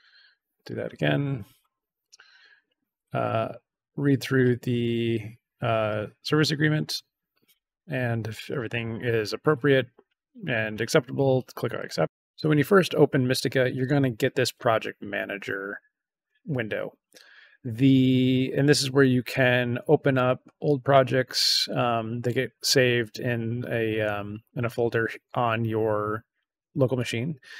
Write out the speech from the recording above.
Do that again. Read through the service agreement, and if everything is appropriate and acceptable, click on accept. So when you first open Mistika, you're going to get this project manager window. And this is where you can open up old projects. They get saved in a folder on your local machine.